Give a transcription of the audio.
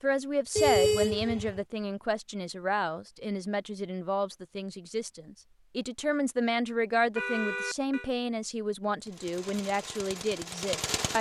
For as we have said, when the image of the thing in question is aroused, inasmuch as it involves the thing's existence, it determines the man to regard the thing with the same pain as he was wont to do when it actually did exist.